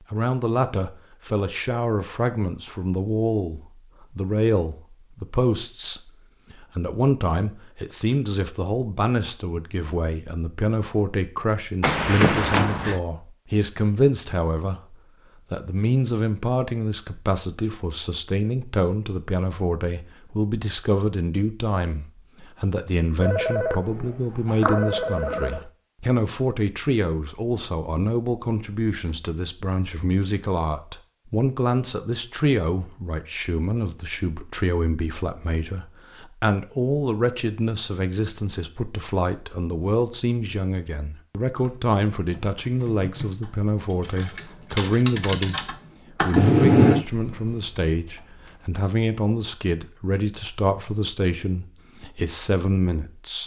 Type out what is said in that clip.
Around the latter fell a shower of fragments from the wall, the rail, the posts, and at one time it seemed as if the whole banister would give way and the pianoforte crash in splinters on the floor. He is convinced, however, that the means of imparting this capacity for sustaining tone to the pianoforte will be discovered in due time, and that the invention probably will be made in this country. Pianoforte trios also are noble contributions to this branch of musical art. One glance at this trio, writes Schumann of the Schubert Trio in B-flat major, and all the wretchedness of existence is put to flight and the world seems young again. The record time for detaching the legs of the pianoforte, covering the body, removing the instrument from the stage, and having it on the skid ready to start for the station is 7 minutes.